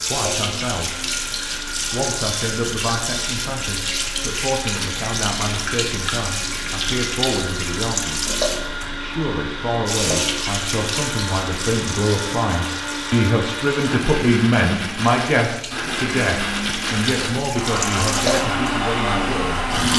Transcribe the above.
What I found. Once I turned up the bisecting fashion, but fortunately found out my mistake in time. I peered forward into the darkness. Surely, far away, I saw something like the faint glow of fire. Ye have striven to put these men, my guests, to death, and yet more because ye have dared to disobey my word.